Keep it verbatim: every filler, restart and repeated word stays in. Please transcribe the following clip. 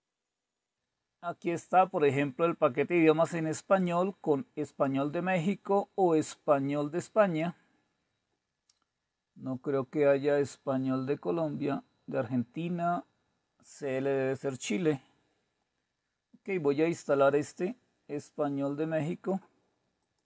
Aquí está, por ejemplo, el paquete de idiomas en español con español de México o español de España. No creo que haya español de Colombia, de Argentina, C L debe ser Chile. Ok, voy a instalar este español de México.